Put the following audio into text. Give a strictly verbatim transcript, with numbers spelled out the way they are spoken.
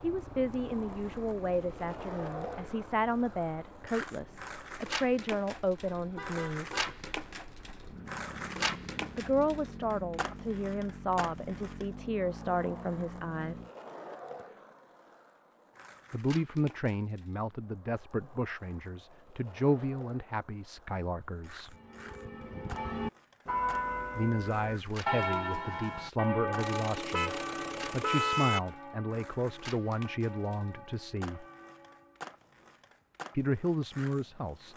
He was busy in the usual way this afternoon as he sat on the bed, coatless, a trade journal open on his knees. The girl was startled to hear him sob and to see tears starting from his eyes. The booty from the train had melted the desperate bushrangers to jovial and happy skylarkers. Lena's eyes were heavy with the deep slumber of exhaustion, but she smiled and lay close to the one she had longed to see. Peter Hildesmuir's house